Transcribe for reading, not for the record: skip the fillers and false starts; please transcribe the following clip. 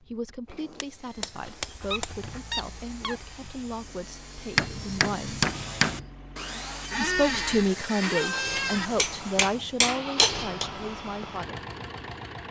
He was completely satisfied, both with himself and with Captain Lockwood's take in life. He spoke to me kindly, and hoped that I should always try to please my father.